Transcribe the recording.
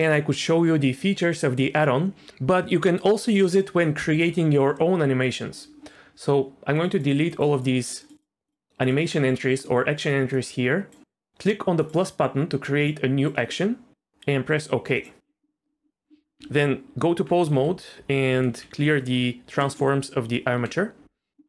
and I could show you the features of the add-on, but you can also use it when creating your own animations. So I'm going to delete all of these animation entries or action entries here. Click on the plus button to create a new action and press OK. Then go to pose mode and clear the transforms of the armature.